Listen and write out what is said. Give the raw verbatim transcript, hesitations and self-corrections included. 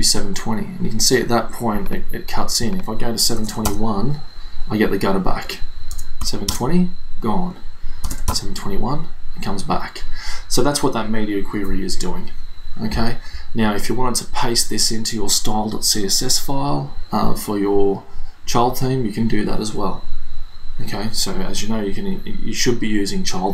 seven twenty, and you can see at that point it, it cuts in. If I go to seven twenty-one, I get the gutter back. seven twenty, gone. seven twenty-one, it comes back. So that's what that media query is doing. Okay. Now, if you wanted to paste this into your style.css file uh, for your child theme, you can do that as well. Okay. So as you know, you can you should be using child